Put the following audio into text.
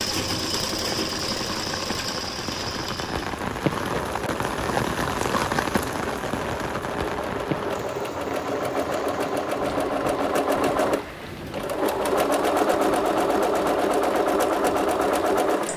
(no speech)